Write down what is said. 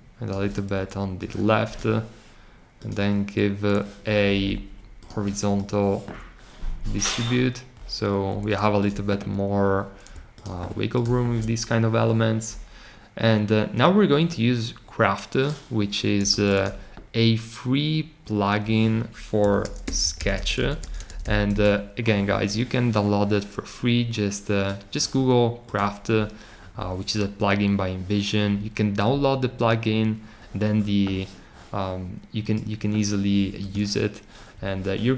and a little bit on the left, and then give a horizontal distribute, so we have a little bit more wiggle room with these kind of elements. And now we're going to use Craft, which is a free plugin for Sketch. And again, guys, you can download it for free. Just Google Craft, which is a plugin by InVision. You can download the plugin, then you can easily use it, and you're